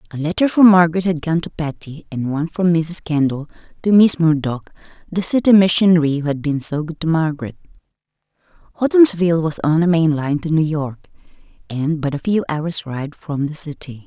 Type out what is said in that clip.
A letter from Margaret had gone to Patty and one from Mrs. Kendall to Miss Murdoch, the city missionary who had been so good to Margaret. Houghtonsville was on a main line to New York, and but a few hours' ride from the city.